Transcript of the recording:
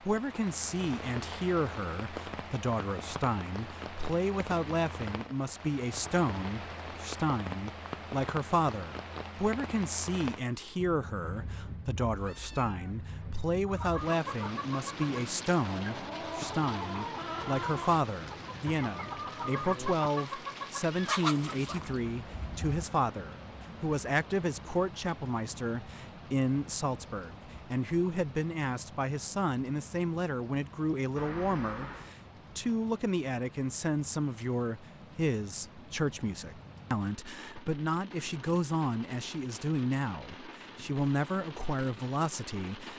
Whoever can see and hear her, the daughter of Stein, play without laughing must be a stone, Stein, like her father. Whoever can see and hear her, the daughter of Stein, play without laughing must be a stone, Stein, like her father. Vienna, April 12, 1783, to his father, who was active as court chapelmeister in Salzburg, and who had been asked by his son in the same letter when it grew a little warmer to look in the attic and send some of his church music. Talent, but not if she goes on as she is doing now. She will never acquire velocity